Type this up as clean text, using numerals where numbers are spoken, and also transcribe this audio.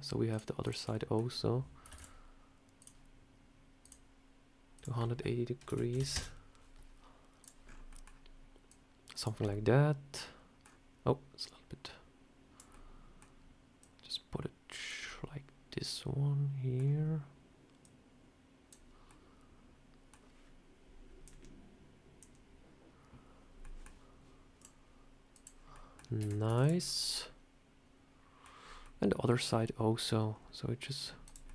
So we have the other side also. 280 degrees. Something like that. Oh, it's a little bit. Just put it like this one here. Nice. And the other side also. So it just